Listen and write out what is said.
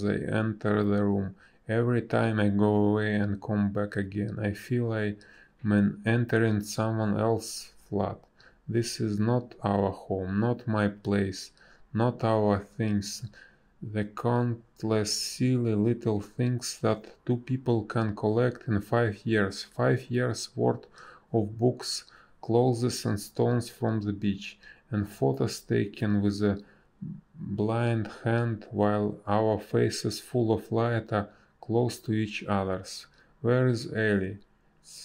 they enter the room. Every time I go away and come back again, I feel I'm entering someone else's flat. This is not our home, not my place, not our things. The countless silly little things that two people can collect in 5 years. 5 years worth of books, clothes and stones from the beach, and photos taken with a blind hand while our faces full of light are close to each other's. Where is Ellie?